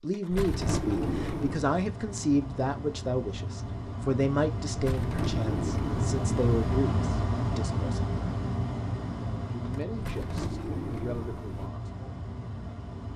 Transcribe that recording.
Leave me to speak, because I have conceived that which thou wishest, for they might disdain perchance, since they were Greeks, discoursing. Many jests were relatively